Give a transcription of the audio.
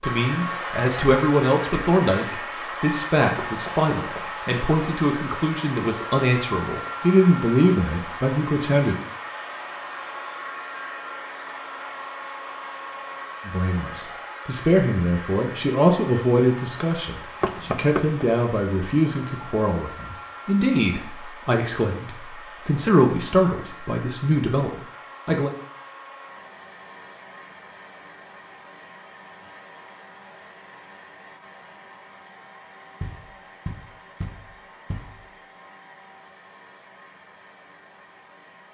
To me, as to everyone else but Thorndyke, this fact was final and pointed to a conclusion that was unanswerable. He didn't believe in it, but he pretended. Blameless. To spare him, therefore, she also avoided discussion. She kept him down by refusing to quarrel with him. Indeed, I exclaimed, considerably startled by this new development.